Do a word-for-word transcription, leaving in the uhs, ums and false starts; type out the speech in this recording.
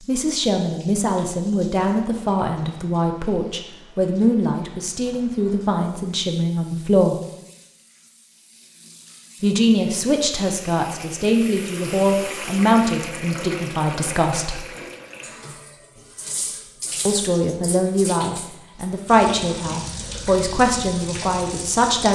Missus Sherman and Miss Allison were down at the far end of the wide porch, where the moonlight was stealing through the vines and shimmering on the floor. Eugenia switched her skirts disdainfully through the hall and mounted in dignified disgust. The whole story of her lonely ride and the fright she had had, boys' questions required with such